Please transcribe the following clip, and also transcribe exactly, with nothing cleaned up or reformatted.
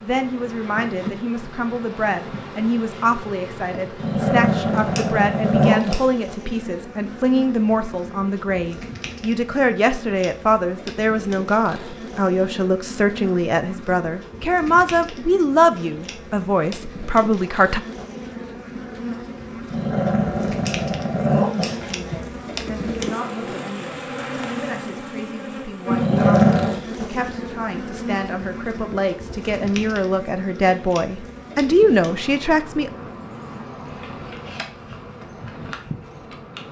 Then he was reminded that he must crumble the bread, and he was awfully excited, snatched up the bread and began pulling it to pieces and flinging the morsels on the grave. "You declared yesterday at father's that there was no God." Alyosha looked searchingly at his brother. "Karamazov, we love you!" A voice, probably Karta... kept trying to stand on her crippled legs to get a nearer look at her dead boy. "And do you know, she attracts me